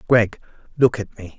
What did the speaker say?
Greg, look at me.